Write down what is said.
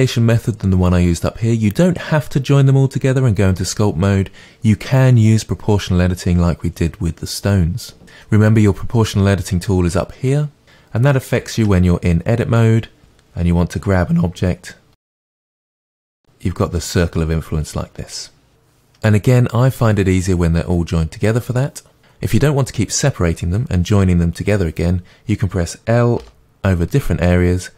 method than the one I used up here. You don't have to join them all together and go into sculpt mode. You can use proportional editing like we did with the stones. Remember, your proportional editing tool is up here, and that affects you when you're in edit mode and you want to grab an object. You've got the circle of influence like this. And again, I find it easier when they're all joined together for that. If you don't want to keep separating them and joining them together again, you can press L over different areas